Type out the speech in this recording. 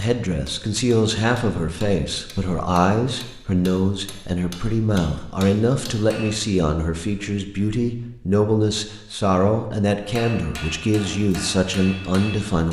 headdress conceals half of her face, but her eyes, her nose, and her pretty mouth are enough to let me see on her features beauty, nobleness, sorrow, and that candor which gives youth such an undefinable